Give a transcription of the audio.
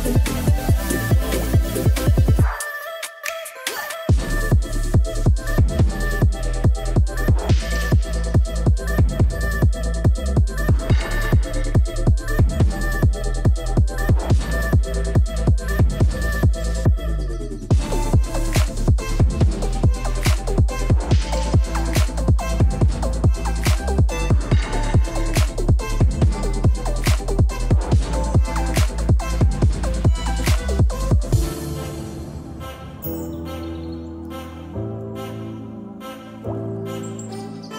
(no speech)